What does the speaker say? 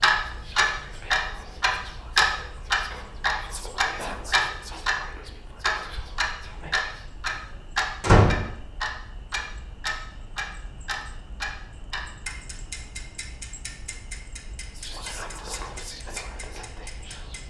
(no speech)